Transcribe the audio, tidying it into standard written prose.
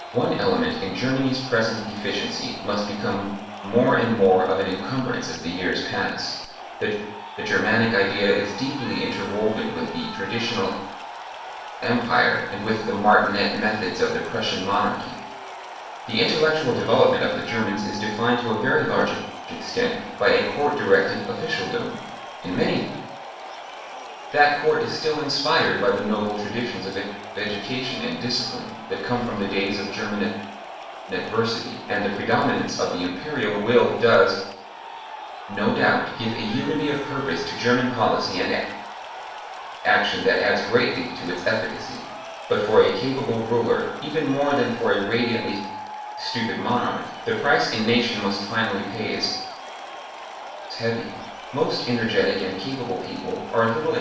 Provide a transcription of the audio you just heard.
One element in Germany's present efficiency must become more and more of an encumbrance as the years pass. The Germanic idea is deeply interwoven with the traditional empire and with the martinet methods of the Prussian monarchy. The intellectual development of the Germans is defined to a very large extent by a court-directed officialdom. In many, that court is still inspired by the noble traditions of education and discipline that come from the days of German adversity, and the predominance of the imperial will does, no doubt, give a unity of purpose to German policy and action that adds greatly to its efficacy. But for a capable ruler, even more than for a radiantly stupid monarch, the price a nation must finally pay is heavy. Most energetic and capable people are little